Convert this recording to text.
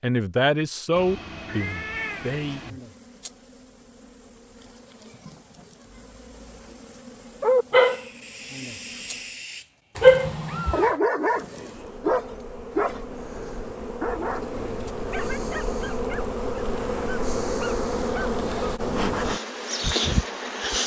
And if that is so, if they...